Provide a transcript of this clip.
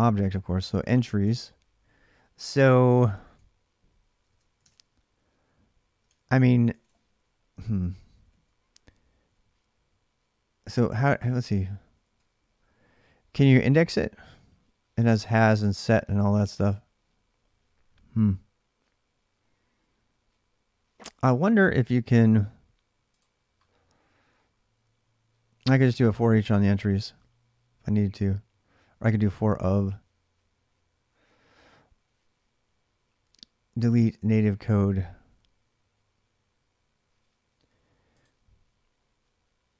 object, of course. So entries. So, I mean, so let's see. Can you index it? It has and set and all that stuff. I wonder if you can. I could just do a for each on the entries if I needed to. Or I could do for of. Delete native code.